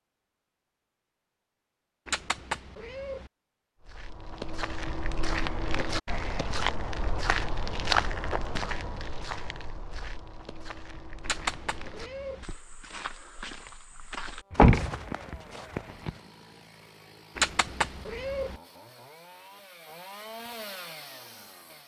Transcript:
(no speech)